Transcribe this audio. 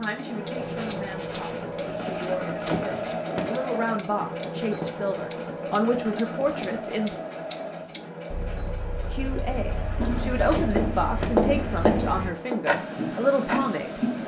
Time she would take from the man's pocket the warrior's pistol, a little round box of chased silver, on which was her portrait in Q.A. She would open this box and take from it, on her finger, a little pomade,